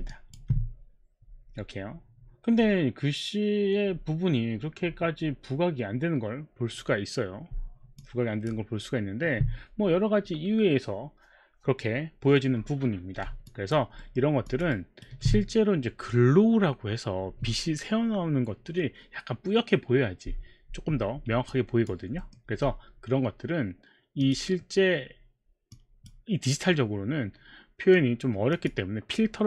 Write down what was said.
이렇게요. 근데 글씨의 부분이 그렇게까지 부각이 안 되는 걸 볼 수가 있어요. 부각이 안 되는 걸 볼 수가 있는데 뭐 여러 가지 이유에서 그렇게 보여지는 부분입니다. 그래서 이런 것들은 실제로 이제 글로우라고 해서 빛이 새어나오는 것들이 약간 뿌옇게 보여야지 조금 더 명확하게 보이거든요. 그래서 그런 것들은 이 실제 이 디지털적으로는 표현이 좀 어렵기 때문에 필터를